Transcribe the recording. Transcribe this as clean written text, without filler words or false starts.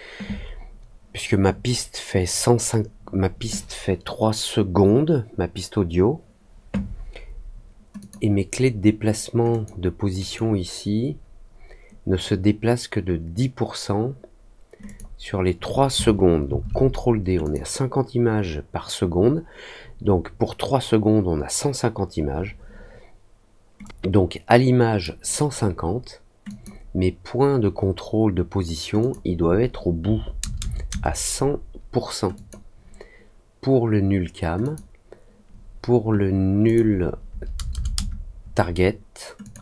puisque ma piste fait 3 secondes, ma piste audio, et mes clés de déplacement de position ici ne se déplacent que de 10% sur les 3 secondes. Donc CTRL D, on est à 50 images par seconde, donc pour 3 secondes on a 150 images, donc à l'image 150, mes points de contrôle de position, ils doivent être au bout, à 100%. Pour le nul cam, pour le nul target,